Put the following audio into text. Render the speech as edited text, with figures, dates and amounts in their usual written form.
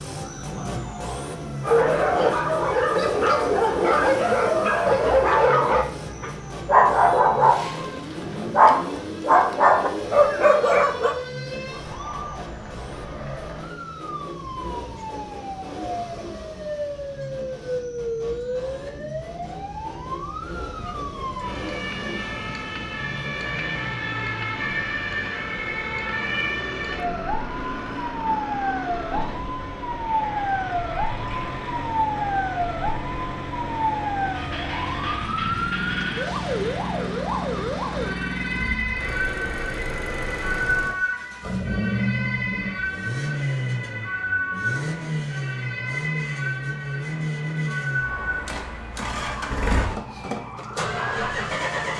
(no speech)